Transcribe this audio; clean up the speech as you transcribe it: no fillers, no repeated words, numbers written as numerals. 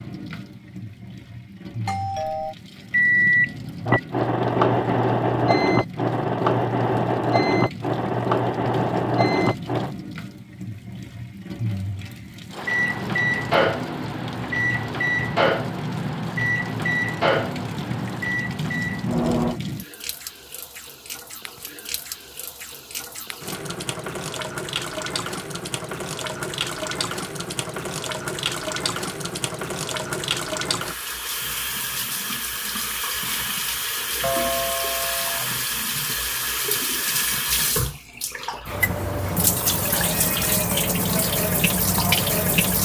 (no speech)